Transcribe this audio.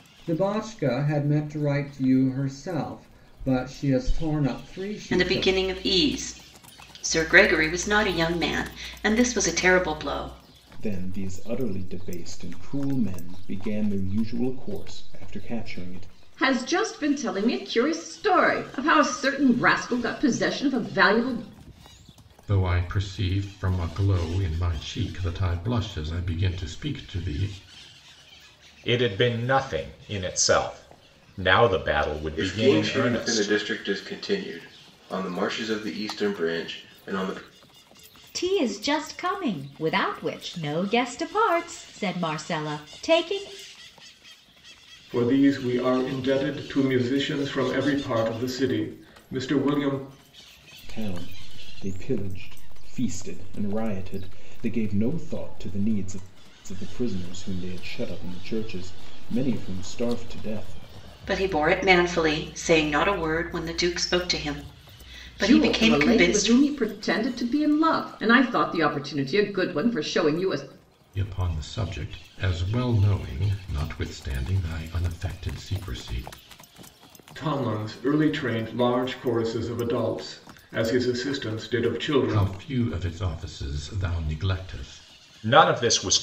Debashka had meant to write to you herself, but she has torn up 3 sheets. And the beginning of ease. Sir Gregory was not a young man, and this was a terrible blow. Then these utterly debased and cruel men began their usual course after capturing it. Has just been telling me a curious story of how a certain rascal got possession of a valuable... Though I perceive from a glow in my cheek that I blush as I begin to speak to thee. It had been nothing in itself. Now the battle would begin in earnest. Within the district is continued, on the marshes of the Eastern Branch, and on the... Tea is just coming, without which no guest departs, said Marcella, taking... For these we are indebted to musicians from every part of the city. Mr. William... Town. They pillaged, feasted, and rioted. They gave no thought to the needs of the prisoners whom they had shut up in the churches, many of whom starved to death. But he bore it manfully, saying not a word when the Duke spoke to him. But he became convinced... with whom he pretended to be in love, and I thought the opportunity a good one for showing you a... Upon the subject, as well knowing, notwithstanding thy unaffected secrecy. Tomlins early trained large choruses of adults, as his assistants did of children. How few of its offices thou neglectest. None of this was